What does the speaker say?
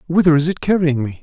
Whither is it carrying me?